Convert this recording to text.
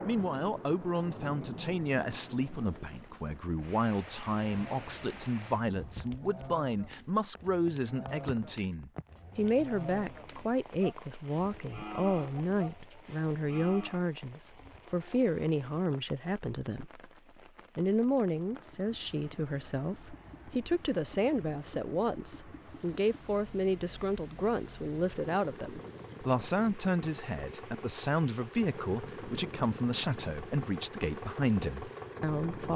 Meanwhile, Oberon found Titania asleep on a bank where grew wild thyme, oxlet and violets, and woodbine, musk roses and eglantine. He made her back quite ache with walking all night round her young charges, for fear any harm should happen to them. And in the morning, says she to herself, he took to the sand baths at once, and gave forth many disgruntled grunts when lifted out of them. Larsan turned his head at the sound of a vehicle which had come from the chateau and reached the gate behind him.